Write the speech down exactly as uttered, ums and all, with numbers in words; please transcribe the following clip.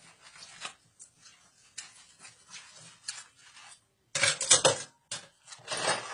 (no speech)